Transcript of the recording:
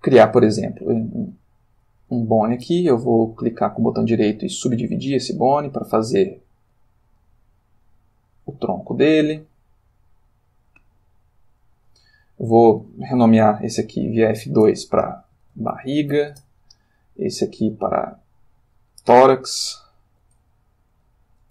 criar, por exemplo, um bone aqui. Eu vou clicar com o botão direito e subdividir esse bone para fazer o tronco dele. Vou renomear esse aqui via F2 para barriga, esse aqui para tórax,